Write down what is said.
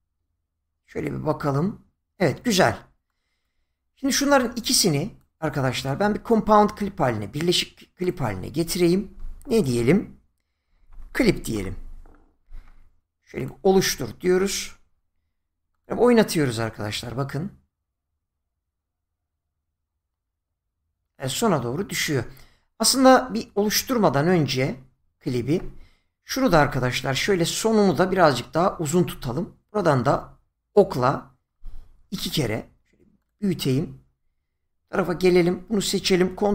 Şöyle bir bakalım. Evet, güzel. Şimdi şunların ikisini arkadaşlar ben bir compound klip haline, birleşik klip haline getireyim. Ne diyelim? Klip diyelim. Şöyle bir oluştur diyoruz. Oynatıyoruz arkadaşlar, bakın. Sona doğru düşüyor. Aslında bir oluşturmadan önce klibi şunu da arkadaşlar şöyle sonunu da birazcık daha uzun tutalım. Buradan da okla 2 kere büyüteyim. Bu tarafa gelelim. Bunu seçelim.